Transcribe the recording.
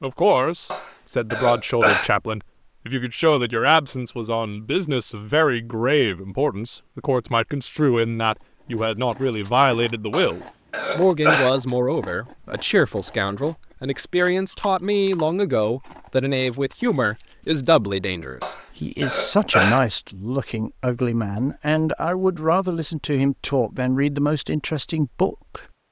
"Of course," said the broad-shouldered chaplain, "if you could show that your absence was on business of very grave importance, the courts might construe in that you had not really violated the will." Morgan was, moreover, a cheerful scoundrel, and experience taught me long ago that a knave with humor is doubly dangerous. "He is such a nice-looking, ugly man, and I would rather listen to him talk than read the most interesting book."